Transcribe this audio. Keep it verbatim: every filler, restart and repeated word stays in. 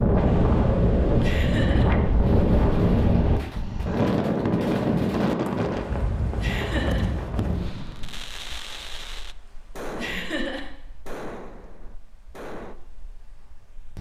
(no speech)